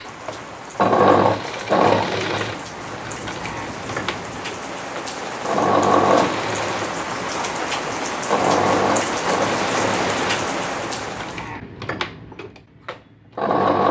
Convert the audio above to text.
(no speech)